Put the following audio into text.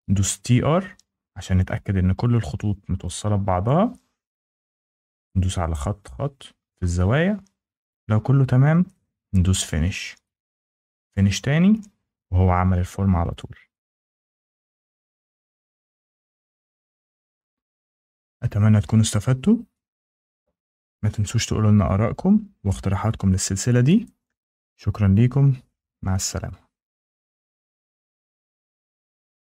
ندوس TR عشان نتأكد ان كل الخطوط متوصلة ببعضها، ندوس على خط في الزوايا، لو كله تمام ندوس فينيش تاني وهو عمل الفورم على طول. أتمنى تكونوا استفدتوا، ما تنسوش تقولوا لنا آرائكم واقتراحاتكم للسلسلة دي. شكرا ليكم، مع السلامة.